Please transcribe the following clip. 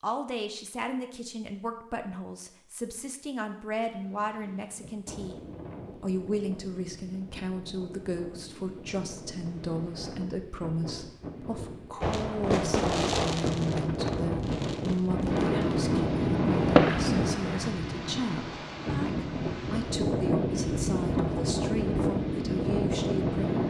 All day she sat in the kitchen and worked buttonholes, subsisting on bread and water and Mexican tea. Are you willing to risk an encounter with the ghost for just $10 and a promise? Of course I went to the motherly housekeeper since he was a little chap. I took the opposite side of the street from it I usually approached.